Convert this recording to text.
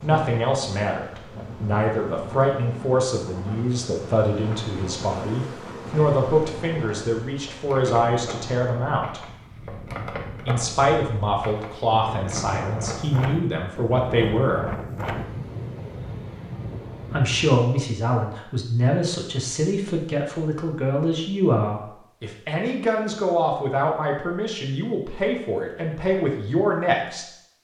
Nothing else mattered, neither the frightening force of the news that thudded into his body, nor the hooked fingers that reached for his eyes to tear them out. In spite of muffled cloth and silence, he knew them for what they were. I'm sure Mrs. Allen was never such a silly, forgetful little girl as you are. If any guns go off without my permission, you will pay for it, and pay with your necks.